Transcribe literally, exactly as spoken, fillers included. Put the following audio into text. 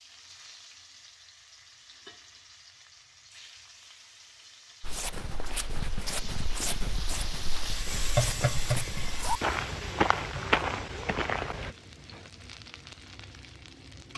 (no speech)